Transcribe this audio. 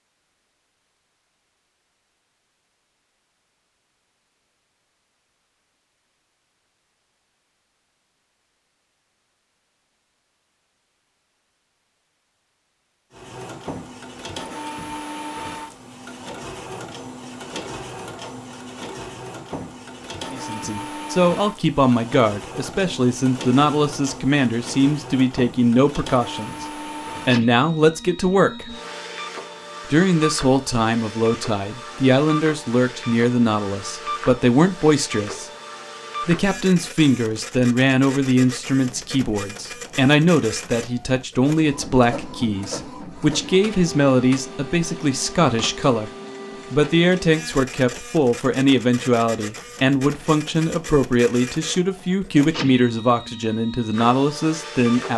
So I'll keep on my guard, especially since the Nautilus's commander seems to be taking no precautions. And now let's get to work. During this whole time of low tide, the islanders lurked near the Nautilus, but they weren't boisterous. The captain's fingers then ran over the instrument's keyboards, and I noticed that he touched only its black keys, which gave his melodies a basically Scottish color. But the air tanks were kept full for any eventuality, and would function appropriately to shoot a few cubic meters of oxygen into the Nautilus's thin atmosphere.